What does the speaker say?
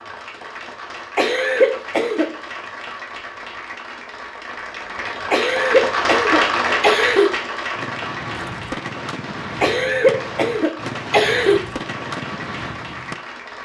(no speech)